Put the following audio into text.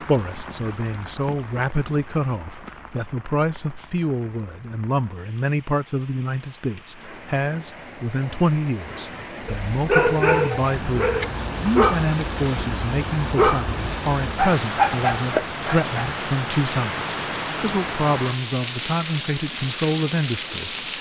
Forests are being so rapidly cut off that the price of fuel wood and lumber in many parts of the United States has, within 20 years, been multiplied by 3. These dynamic forces making for progress are at present, however, threatened from 2 sides. Difficult problems of the concentrated control of industry